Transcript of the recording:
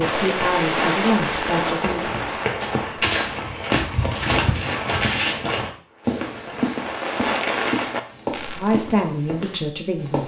3 hours of unexpected movement. I standing in the Church of England.